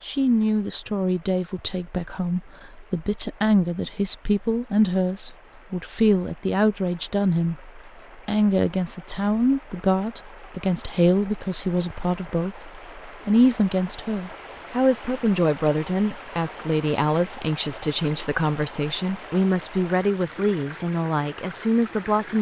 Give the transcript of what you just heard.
She knew the story Dave would take back home, the bitter anger that his people and hers would feel at the outrage done him. Anger against the town, the God, against Hale because he was a part of both, and even against her. "How is Popenjoy, Brotherton?" asked Lady Alice, anxious to change the conversation. "We must be ready with leaves and the like as soon as the blossoms